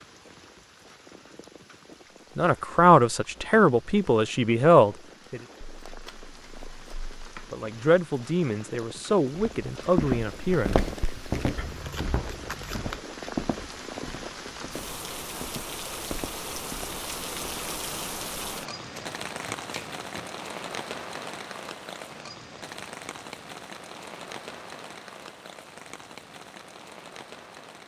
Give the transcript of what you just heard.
Not a crowd of such terrible people as she beheld. But like dreadful demons, they were so wicked and ugly in appearance.